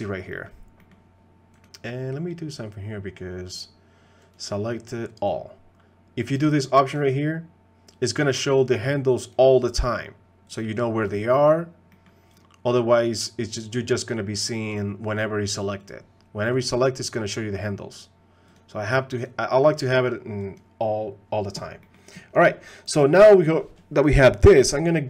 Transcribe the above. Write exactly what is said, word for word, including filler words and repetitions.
see right here. And let me do something here because select it all. If you do this option right here, it's going to show the handles all the time, so you know where they are. Otherwise, it's just, you're just going to be seeing whenever you select it. Whenever you select, it's going to show you the handles. So I have to, I like to have it in all all the time. All right. So now we go that we have this. I'm going to